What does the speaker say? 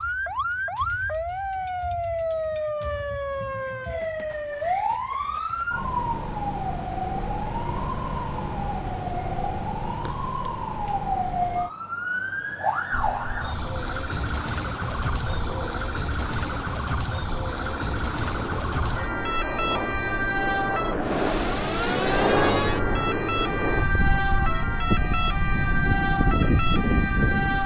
(no speech)